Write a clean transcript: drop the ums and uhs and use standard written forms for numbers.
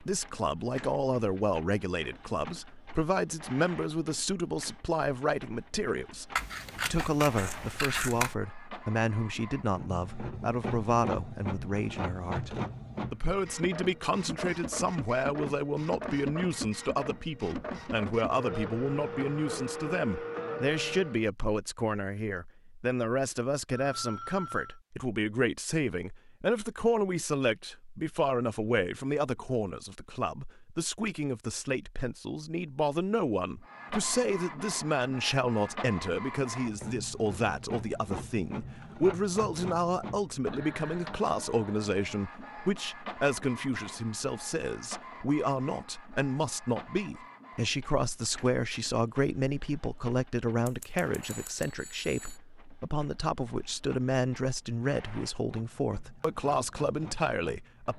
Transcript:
This club, like all other well-regulated clubs, provides its members with a suitable supply of writing materials. She took a lover, the first who offered, a man whom she did not love, out of bravado and with rage in her heart. The poets need to be concentrated somewhere where they will not be a nuisance to other people, and where other people will not be a nuisance to them. There should be a poet's corner here. Then the rest of us could have some comfort. It will be a great saving, and if the corner we select be far enough away from the other corners of the club, the squeaking of the slate pencils need bother no one. To say that this man shall not enter because he is this or that or the other thing would result in our ultimately becoming a class organization, which, as Confucius himself says, we are not and must not be. As she crossed the square, she saw a great many people collected around a carriage of eccentric shape, upon the top of which stood a man dressed in red who was holding forth. A class club entirely, a